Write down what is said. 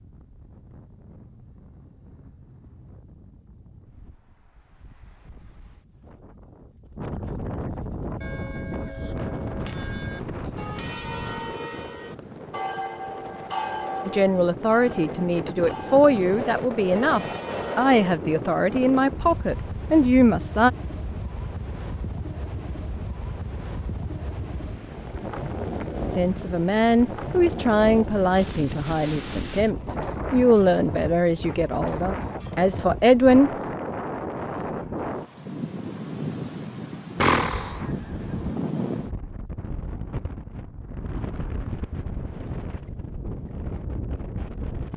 General authority to me to do it for you, that will be enough. I have the authority in my pocket, and you must sign. Sense of a man who is trying politely to hide his contempt. You will learn better as you get older. As for Edwin,